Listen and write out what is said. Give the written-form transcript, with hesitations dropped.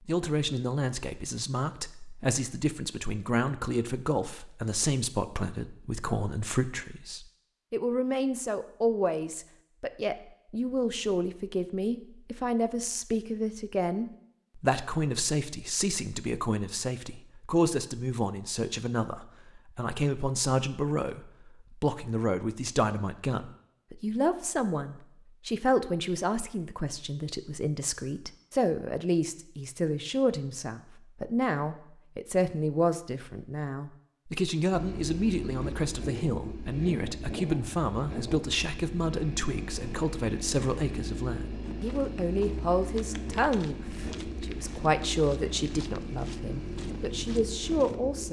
The alteration in the landscape is as marked as is the difference between ground cleared for golf and the same spot planted with corn and fruit trees. It will remain so always, but yet you will surely forgive me if I never speak of it again. That coin of safety, ceasing to be a coin of safety, caused us to move on in search of another, and I came upon Sergeant Barrow, blocking the road with his dynamite gun. But you love someone. She felt when she was asking the question that it was indiscreet. So, at least, he still assured himself. But now, it certainly was different now. The kitchen garden is immediately on the crest of the hill, and near it, a Cuban farmer has built a shack of mud and twigs and cultivated several acres of land. He will only hold his tongue. She was quite sure that she did not love him, but she was sure also